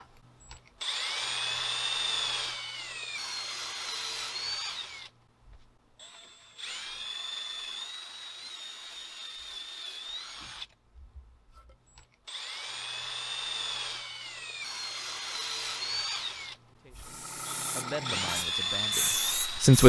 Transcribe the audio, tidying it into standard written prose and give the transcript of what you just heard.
And then the mine was abandoned. Since